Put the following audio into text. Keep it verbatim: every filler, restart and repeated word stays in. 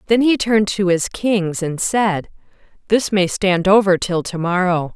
Then he turned to his kings and said, "This may stand over till tomorrow,